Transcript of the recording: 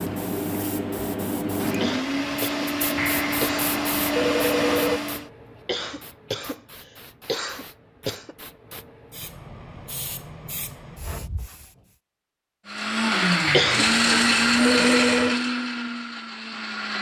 (no speech)